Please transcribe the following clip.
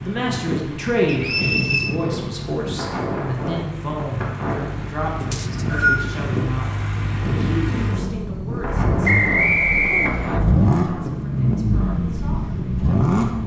The master is betrayed!" His voice was hoarse, and the thin foam dropped from his tightly shut mouth. "He didn't understand a word," said Sandy. "Oh, I've told him it's different and it's for our good.